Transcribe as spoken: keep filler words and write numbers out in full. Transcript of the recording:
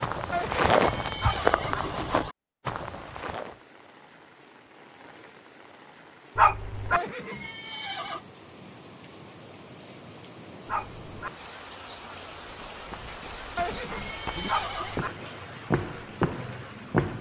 (no speech)